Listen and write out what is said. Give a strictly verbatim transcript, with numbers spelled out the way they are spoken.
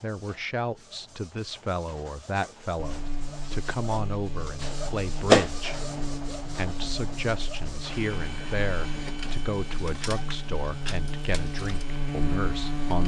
There were shouts to this fellow or that fellow to come on over and play bridge, and suggestions here and there to go to a drugstore and get a drink or nurse on